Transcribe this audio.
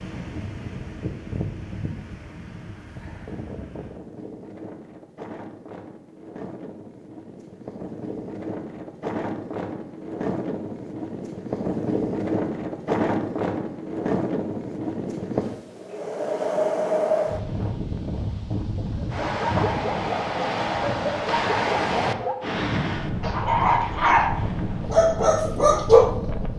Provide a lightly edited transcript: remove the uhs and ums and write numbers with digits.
(no speech)